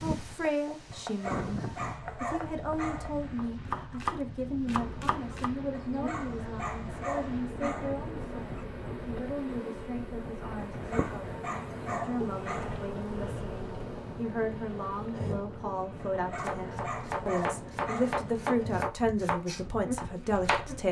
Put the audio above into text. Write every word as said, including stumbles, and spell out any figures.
Oh, Freya, she moaned. If you had only told me, I could have given you my promise, and you would have known he was lying instead of you saved your own soul. He little knew the strength of his arms as he felt it. After a moment of waiting and listening, he heard her long, low call float out to him. And lifted the fruit out tenderly with the points of her delicate tail.